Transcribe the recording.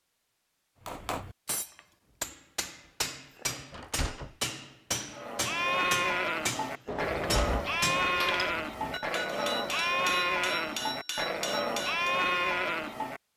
(no speech)